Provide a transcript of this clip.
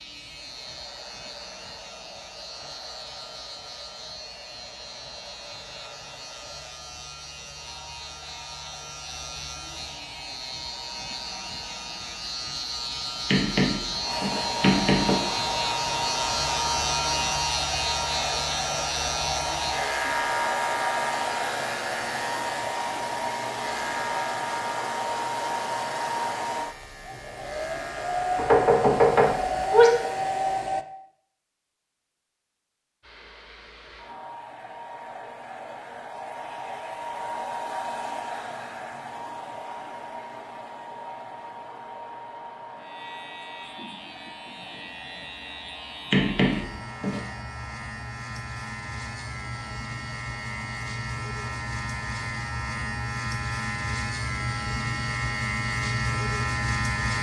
(no speech)